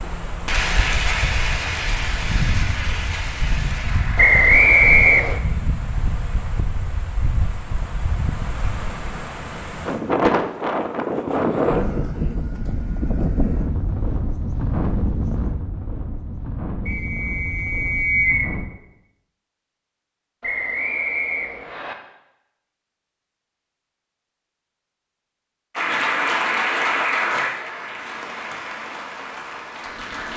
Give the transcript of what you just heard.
(no speech)